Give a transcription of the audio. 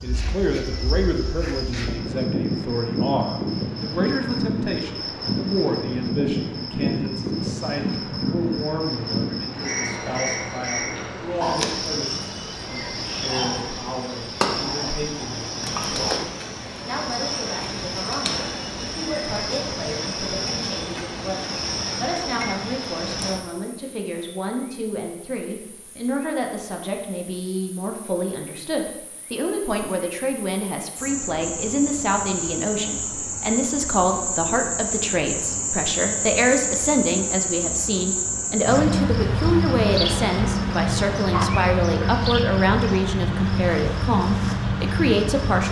It is clear that the greater the privileges of the executive authority are, the greater is the temptation, the more the ambition of the candidates is excited, the more warmly their interests espoused by all the citizens who share the power and their hatred. Now let us go back to the barometer to see what part it plays in predicting changes in the weather. Let us now have recourse for a moment to figures 1, 2, and 3 in order that the subject may be more fully understood. The only point where the trade wind has free play is in the South Indian Ocean, and this is called the heart of the trades pressure. The air is ascending, as we have seen, and owing to the peculiar way it ascends, by circling spirally upward around a region of comparative calm, it creates a partial